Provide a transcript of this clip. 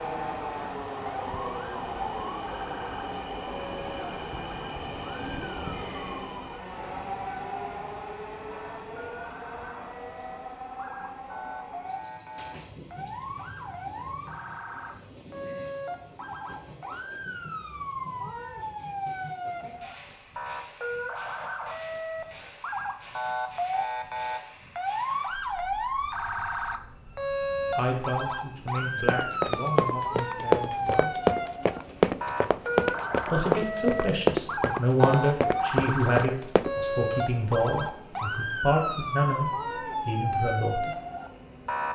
High bound should remain flat long enough in the tail of the dog. Also getting so precious that no wonder she who had it was for keeping dog and could part with none even to her daughter.